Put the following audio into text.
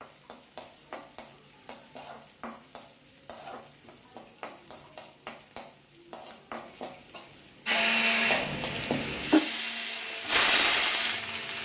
(no speech)